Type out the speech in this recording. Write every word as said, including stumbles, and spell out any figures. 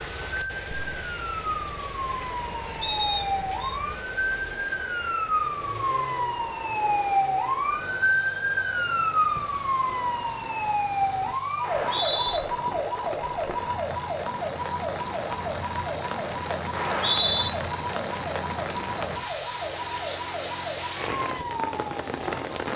(no speech)